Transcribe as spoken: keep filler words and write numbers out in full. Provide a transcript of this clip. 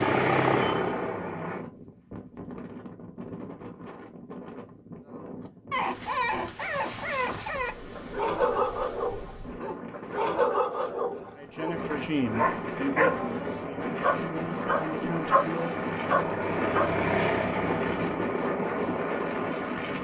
Hygienic regime.